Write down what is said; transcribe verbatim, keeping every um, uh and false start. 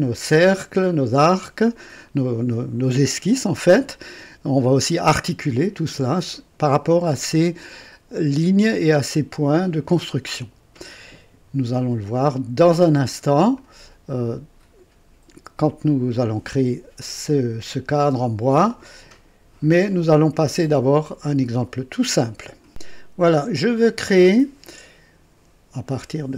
nos cercles, nos arcs, nos, nos, nos esquisses en fait. On va aussi articuler tout cela par rapport à ces lignes et à ces points de construction. Nous allons le voir dans un instant, euh, quand nous allons créer ce, ce cadre en bois, mais nous allons passer d'abord à un exemple tout simple. Voilà, je veux créer, à partir de